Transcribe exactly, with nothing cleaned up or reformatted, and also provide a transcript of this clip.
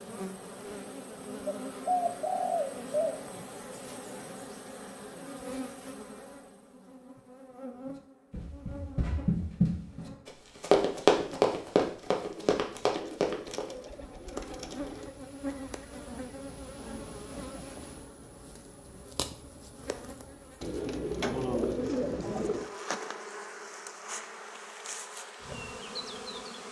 (no speech)